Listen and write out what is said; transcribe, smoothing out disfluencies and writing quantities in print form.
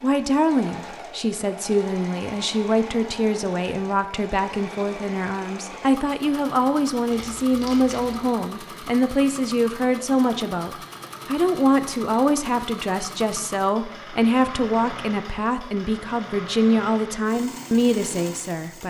"Why, darling," she said soothingly as she wiped her tears away and rocked her back and forth in her arms, "I thought you have always wanted to see Mama's old home and the places you have heard so much about. I don't want to always have to dress just so and have to walk in a path and be called Virginia all the time. Me to say, sir, but